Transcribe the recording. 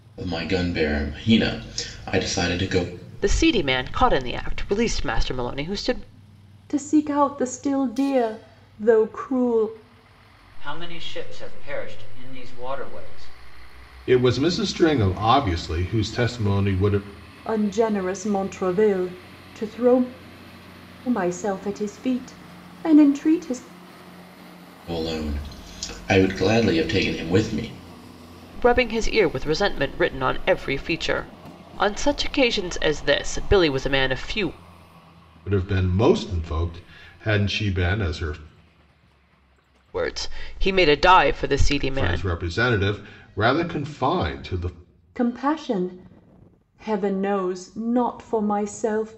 With my gun bearer, Mahina, I decided to go... The seedy man, caught in the act, released Master Maloney, who stood... To seek out the still dear, though cruel... How many ships have perished in these waterways? It was Mrs. Stringham, obviously, whose testimony would have... Ungenerous Montraville, to throw myself at his feet, and entreat his... Alone. I would gladly have taken him with me. Rubbing his ear with resentment written on every feature. On such occasions as this, Billy was a man of few... Would have been most invoked, hadn't she been, as her... words. He made a dive for the seedy man. His representative, rather confined to the... Compassion, heaven knows, not for myself,